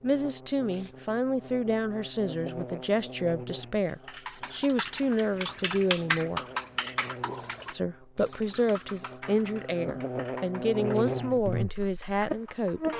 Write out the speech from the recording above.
Mrs. Toomey finally threw down her scissors with a gesture of despair. She was too nervous to do any more, but preserved his injured air, and getting once more into his hat and coat,